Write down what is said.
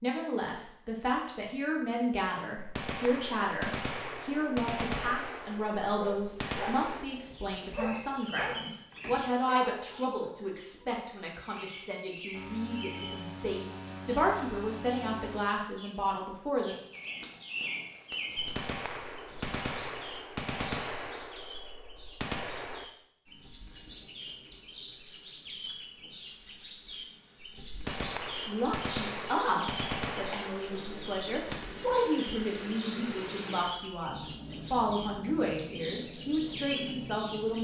Nevertheless, the fact that here men gather, here chatter, here wont to pass and rub elbows, must be explained upon some grounds. What have I but trouble to expect when I condescended to reason with a babe? The barkeeper was setting out the glasses and bottle before them. "Locked you up?" said Emily with displeasure. "Why do you permit me, Weevil, to lock you up?" Fall upon Drouet's ears, he would straighten himself a little